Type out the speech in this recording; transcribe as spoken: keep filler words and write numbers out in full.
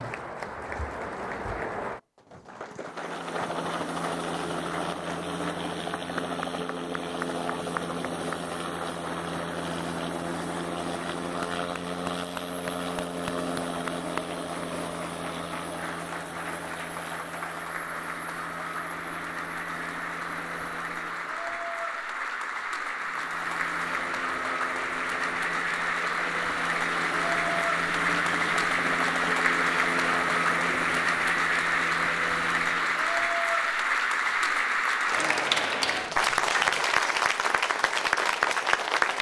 (no speech)